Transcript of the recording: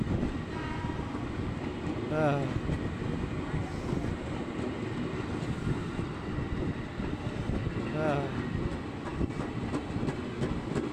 (no speech)